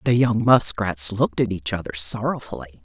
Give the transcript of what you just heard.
The young muskrats looked at each other sorrowfully.